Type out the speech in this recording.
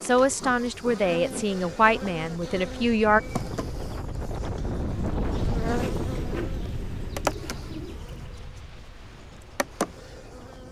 So astonished were they at seeing a white man within a few yards.